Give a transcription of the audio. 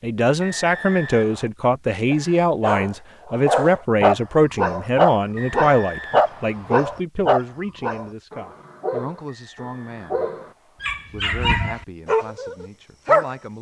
A dozen Sacramentos had caught the hazy outlines of its rep rays approaching them head-on in the twilight, like ghostly pillars reaching into the sky. Your uncle is a strong man, with a very happy and placid nature. I like him.